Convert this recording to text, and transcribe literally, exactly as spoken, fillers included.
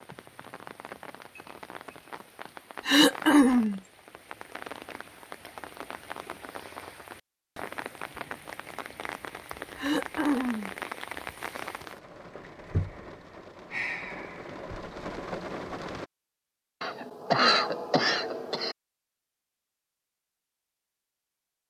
(no speech)